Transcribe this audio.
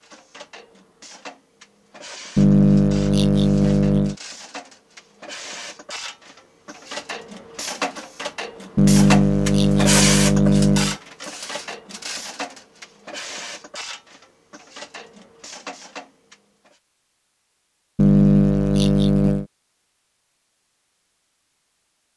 (no speech)